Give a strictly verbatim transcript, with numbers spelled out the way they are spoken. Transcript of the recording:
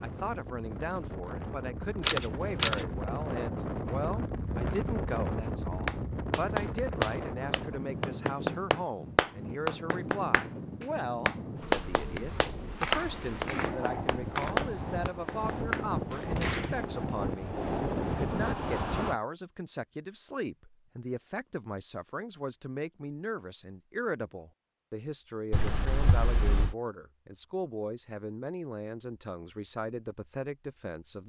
I thought of running down for it, but I couldn't get away very well, and, well, I didn't go, that's all. But I did write and ask her to make this house her home, and here is her reply. Well, said the idiot, the first instance that I can recall is that of a Wagner opera and its effects upon me. I could not get two hours of consecutive sleep, and the effect of my sufferings was to make me nervous and irritable. The history of the Trans-Allegheny border, and schoolboys have in many lands and tongues recited the pathetic defense of